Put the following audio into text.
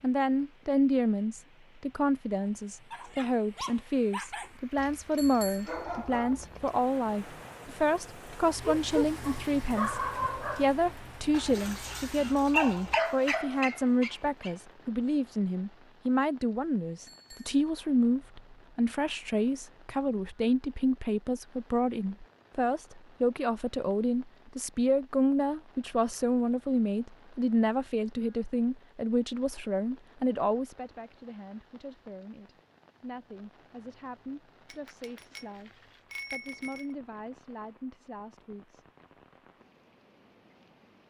And then the endearments, the confidences, the hopes and fears, the plans for the morrow, the plans for all life. The first cost 1 shilling and 3 pence, the other 2 shillings if he had more money, or if he had some rich backers who believed in him, he might do wonders. The tea was removed, and fresh trays covered with dainty pink papers were brought in. First, Loki offered to Odin the spear Gungnir, which was so wonderfully made that it never failed to hit the thing at which it was thrown, and it always sped back to the hand which had thrown it. Nothing, as it happened, could have saved his life, but this modern device lightened his last weeks.